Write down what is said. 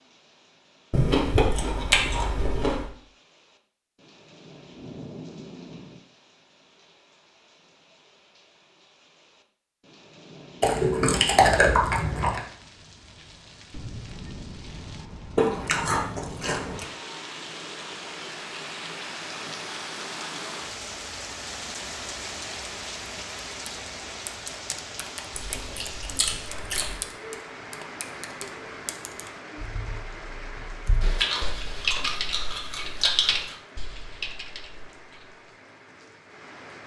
(no speech)